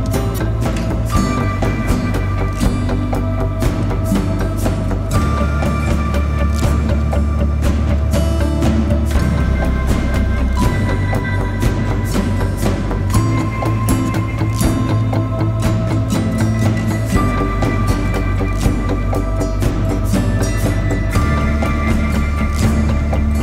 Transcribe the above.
(no speech)